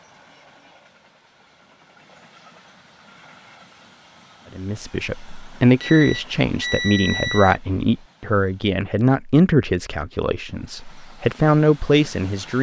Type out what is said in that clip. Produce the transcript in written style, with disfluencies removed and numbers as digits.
And Miss Bishop, and the curious change that meeting had wrought in her again had not entered his calculations, had found no place in his dreams.